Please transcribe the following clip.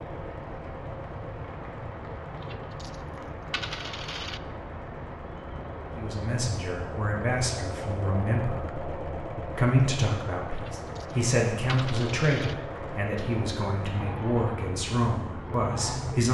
He was a messenger or ambassador from the Roman Empire, coming to talk about peace. He said the Count was a traitor and that he was going to make war against Rome. His